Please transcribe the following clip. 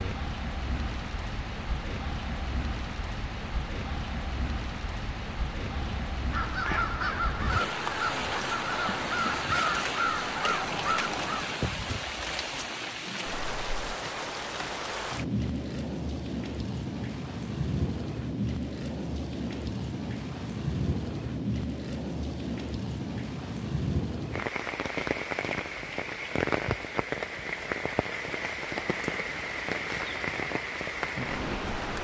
(no speech)